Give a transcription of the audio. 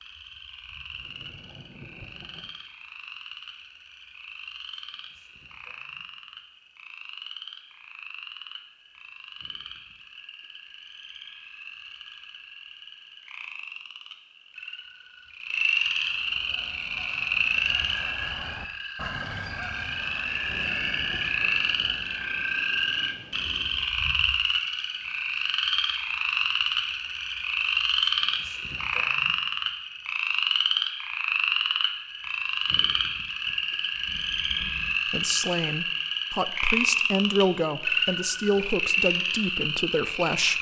And slain, caught priest and Drilgo, and the steel hooks dug deep into their flesh.